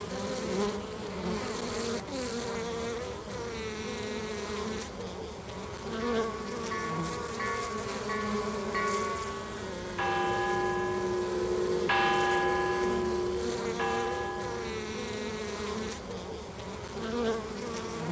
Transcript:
(no speech)